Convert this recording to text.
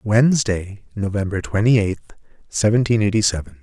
Wednesday, November 28th, 1787.